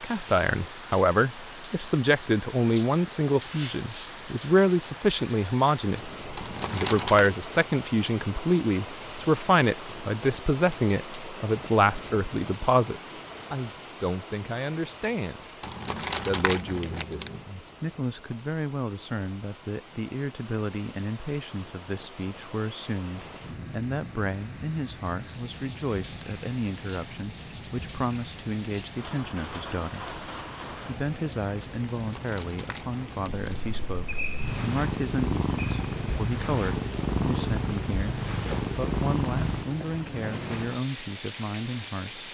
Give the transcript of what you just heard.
Cast iron, however, if subjected to only one single fusion, is rarely sufficiently homogeneous, and it requires a second fusion completely to refine it by dispossessing it of its last earthly deposits. "I don't think I understand," said Lord Julian distantly. Nicholas could very well discern that the irritability and impatience of this speech were assumed, and that Bray, in his heart, was rejoiced at any interruption which promised to engage the attention of his daughter. He bent his eyes involuntarily upon the father as he spoke, and marked his uneasiness, for he coloured. "You sent me here, but one last lingering care for your own peace of mind and heart.